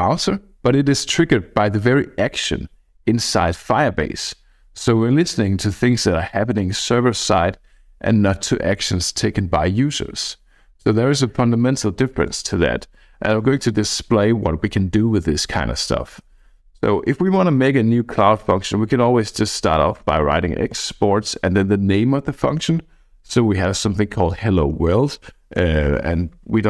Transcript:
browser, but it is triggered by the very action inside Firebase. So we're listening to things that are happening server side and not to actions taken by users. So there is a fundamental difference to that. And I'm going to display what we can do with this kind of stuff. So if we want to make a new cloud function, we can always just start off by writing exports and then the name of the function. So we have something called hello world, and we don't